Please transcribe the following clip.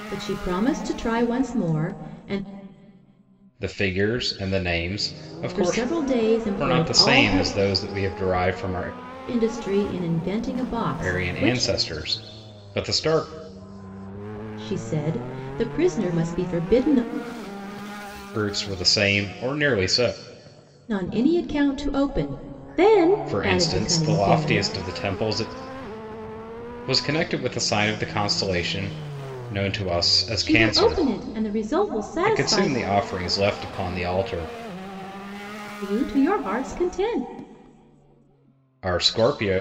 but she promised to try once more, and the figures and the names, of course, several days were not the same as those that we have derived from our industry in inventing a box, Aryan ancestors. But the start, she said, the prisoner must be forbidden. Roots were the same, or nearly so. On any account to open. Then, for instance, the loftiest of the temples was connected with the sign of the constellation known to us as Cancer. Open it, and the result will satisfy. And consume the offerings left upon the altar. You to your heart's content. Our Scorpio